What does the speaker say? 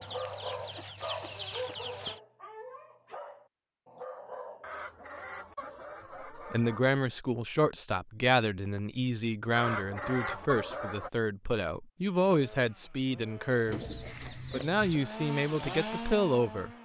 And the grammar school shortstop gathered in an easy grounder and threw to first for the third putout. You've always had speed and curves, but now you seem able to get the pill over.